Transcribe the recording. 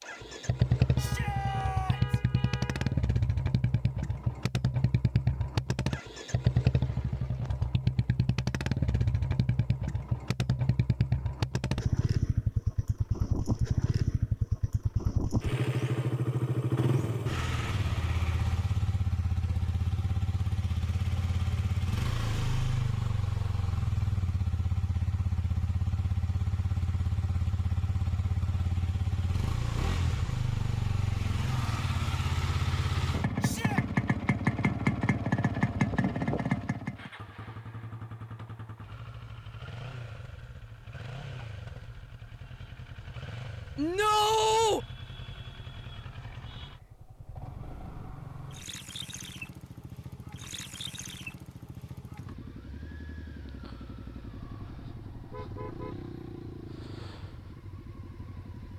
No!